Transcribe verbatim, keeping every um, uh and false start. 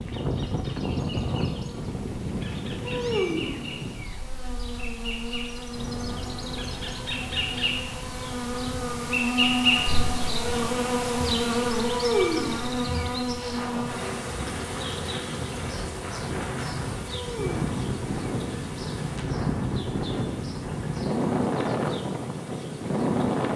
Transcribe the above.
(no speech)